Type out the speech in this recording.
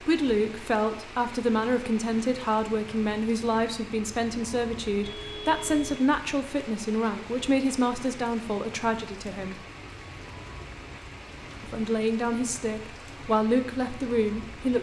Good Luke felt, after the manner of contented, hard-working men whose lives had been spent in servitude, that sense of natural fitness in rank which made his master's downfall a tragedy to him. And laying down his stick, while Luke left the room, he looked